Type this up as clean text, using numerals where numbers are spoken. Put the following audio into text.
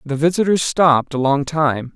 The visitors stopped a long time.